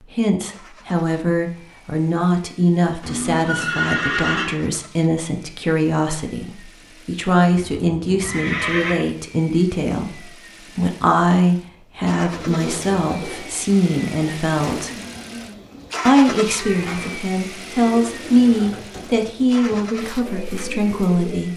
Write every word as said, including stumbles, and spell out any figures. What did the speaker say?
Hints, however, are not enough to satisfy the doctor's innocent curiosity. He tries to induce me to relate in detail what I have myself seen and felt. My experience of him tells me that he will recover his tranquility.